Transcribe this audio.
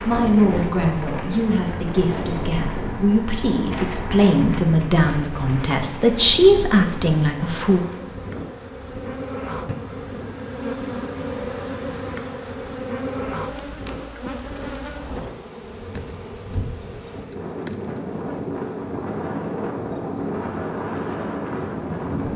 My Lord Grenville, you have the gift of gab. Will you please explain to Madame the Comtesse that she is acting like a fool?